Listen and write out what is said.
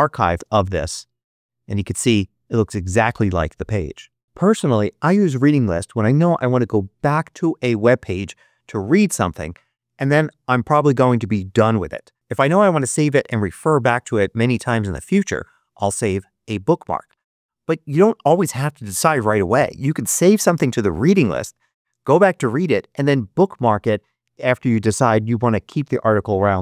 archive of this. And you can see it looks exactly like the page. Personally, I use Reading List when I know I want to go back to a web page to read something, and then I'm probably going to be done with it. If I know I want to save it and refer back to it many times in the future, I'll save a bookmark. But you don't always have to decide right away. You can save something to the reading list, go back to read it, and then bookmark it after you decide you want to keep the article around